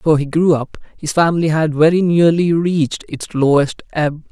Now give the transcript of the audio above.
where he grew up, his family had very nearly reached its lowest ebb.